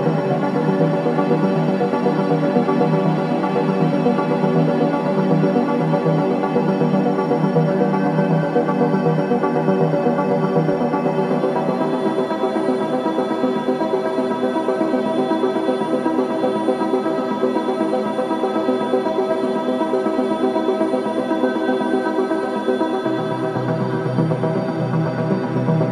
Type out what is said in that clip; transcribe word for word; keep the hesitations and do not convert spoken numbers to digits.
(no speech)